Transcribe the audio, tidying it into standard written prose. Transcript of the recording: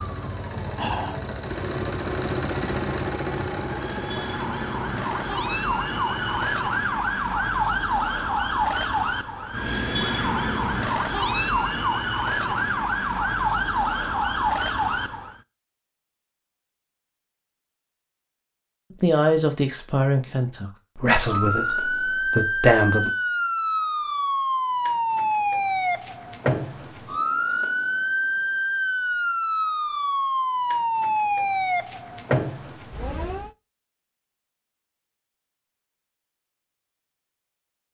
The eyes of the expiring Kentuck wrestled with it. The damned little...